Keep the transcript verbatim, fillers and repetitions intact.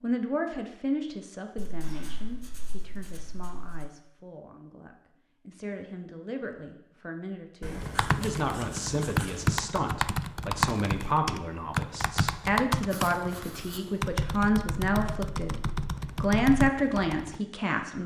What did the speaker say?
When the dwarf had finished his self-examination, he turned his small eyes full on Gluck and stared at him deliberately for a minute or two. He does not run sympathy as a stunt, like so many popular novelists. Added to the bodily fatigue with which Hans was now afflicted, glance after glance he cast on